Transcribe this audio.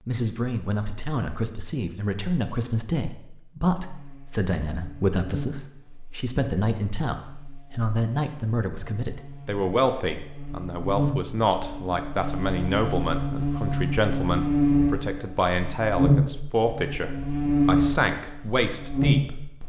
Mrs. Vrain went up to town on Christmas Eve and returned on Christmas Day. But," said Diana, with emphasis, "she spent the night in town, and on that night the murder was committed." They were wealthy, and their wealth was not, like that of many noblemen and country gentlemen, protected by entail against forfeiture. I sank waist deep.